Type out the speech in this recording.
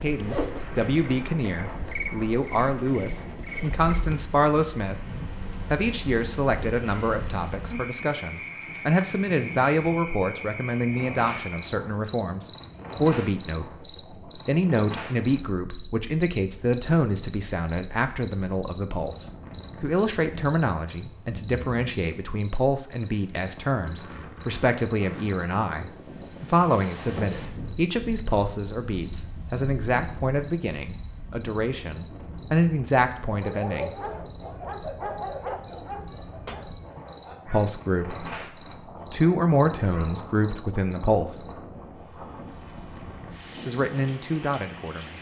Hayden, W.B. Kinnear, Leo R. Lewis, and Constance Barlow Smith have each year selected a number of topics for discussion and have submitted valuable reports recommending the adoption of certain reforms, or the beat note. Any note in a beat group which indicates that a tone is to be sounded after the middle of the pulse. To illustrate terminology and to differentiate between pulse and beat as terms, respectively of ear and eye, the following is submitted. Each of these pulses or beats has an exact point of beginning, a duration, and an exact point of ending. Pulse group. 2 or more tones grouped within the pulse. Is written in 2 dotted quarter measure.